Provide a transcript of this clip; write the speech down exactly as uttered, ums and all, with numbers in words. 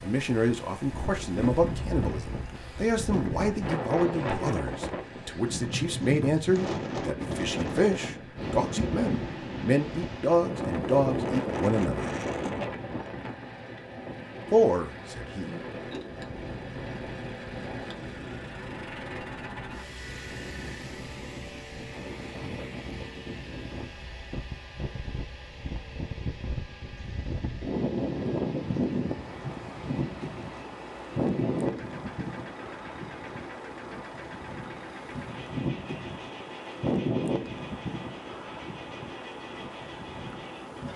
Missionaries often questioned them about cannibalism. They asked them why they devoured their brothers, to which the chief's mate answered that fish eat fish, dogs eat men, men eat dogs, and dogs eat one another. For, said he,